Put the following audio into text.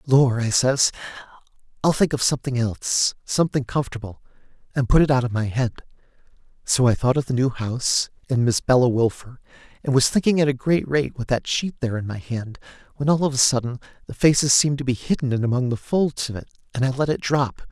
"Lore," I says, "I'll think of something else, something comfortable, and put it out of my head." So I thought of the new house and Miss Bella Wilfer, and was thinking at a great rate with that sheet there in my hand, when all of a sudden the faces seemed to be hidden in among the folds of it, and I let it drop,